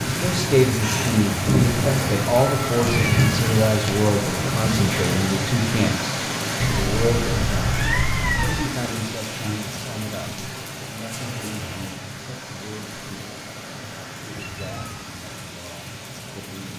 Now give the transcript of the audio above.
First stages two, we detect that all the forces in the civilized world are concentrated into two camps. The world and God. First he found himself trying to sum it up. Nothing to except the word truth. It is God.